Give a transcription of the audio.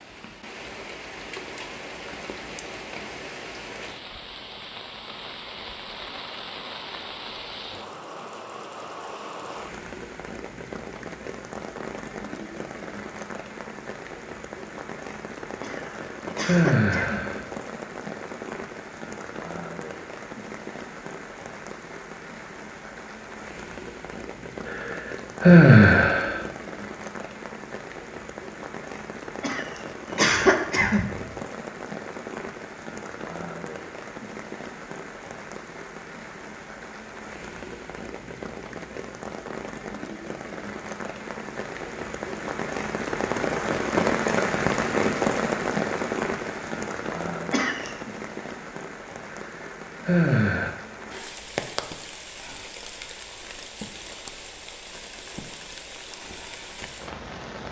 (no speech)